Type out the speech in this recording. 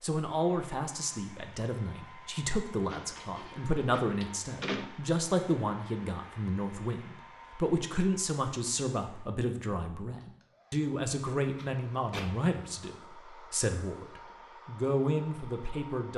So when all were fast asleep at dead of night, she took the lad's cloth and put another in its stead, just like the one he had got from the north wind, but which couldn't so much as serve up a bit of dry bread. "Do as a great many modern writers do," said Ward. "Go in for the paper